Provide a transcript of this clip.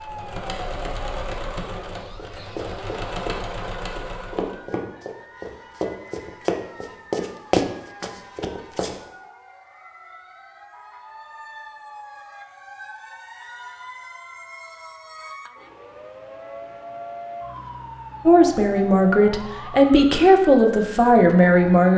Yours, Mary Margaret, and be careful of the fire, Mary Margaret.